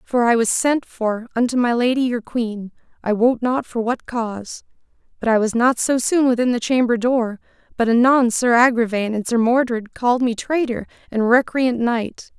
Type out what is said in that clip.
For I was sent for unto my lady your queen, I wot not for what cause. But I was not so soon within the chamber door, but anon Sir Agravaine and Sir Mordred called me traitor and recreant knight.